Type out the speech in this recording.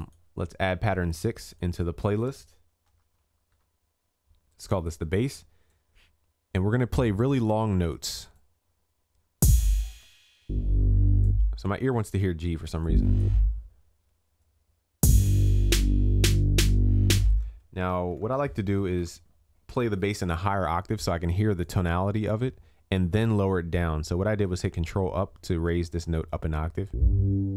Let's add pattern 6 into the playlist. Let's call this the bass. And we're going to play really long notes. So my ear wants to hear G for some reason. Now, what I like to do is play the bass in a higher octave so I can hear the tonality of it and then lower it down. So what I did was hit Control up to raise this note up an octave.